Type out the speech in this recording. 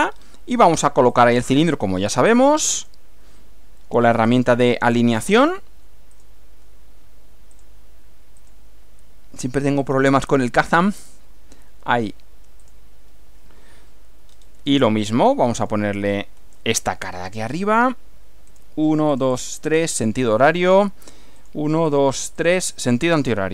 y vamos a colocar ahí el cilindro, como ya sabemos, con la herramienta de alineación. Siempre tengo problemas con el Kazam. Ahí. Y lo mismo, vamos a ponerle esta cara de aquí arriba. 1, 2, 3, sentido horario. 1, 2, 3, sentido antihorario.